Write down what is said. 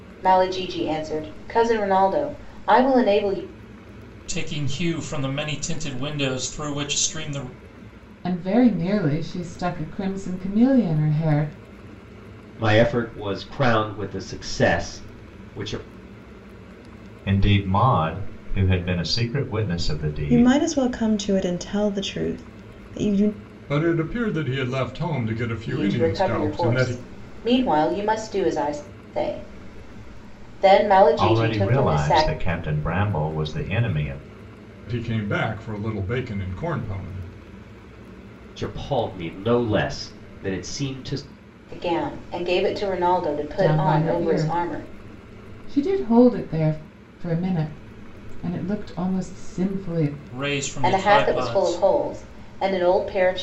Malagigi answered, "Cousin Rinaldo, I will enable you." Taking hue from the many-tinted windows through which streamed the... And very nearly she stuck a crimson camellia in her hair. My effort was crowned with a success, which... Indeed, Maud, who had been a secret witness of the deed... You might as well come to it and tell the truth. That you do... But it appeared that he had left home to get a few Indian scalps, and that he... Meanwhile, you must do as I say. Then Malagigi took from his sack... that Captain Bramble was the enemy of... He came back for a little bacon and corn pone. Which appalled me no less than it seemed to... The gown, and gave it to Rinaldo to put on over his armor. She did hold it there for a minute, and it looked almost sinfully... Raised from and a hat that was full of holes, and an old pair of